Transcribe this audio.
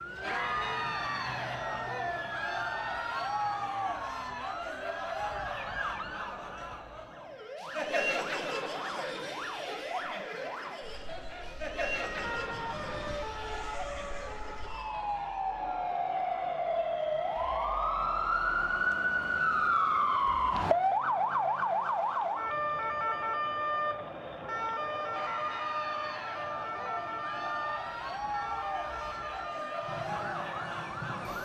(no speech)